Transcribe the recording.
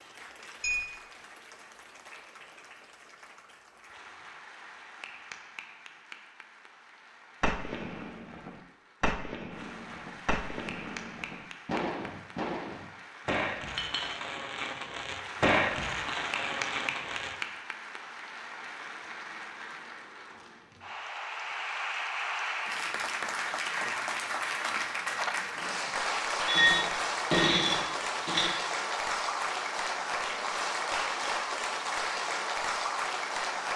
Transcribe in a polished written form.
(no speech)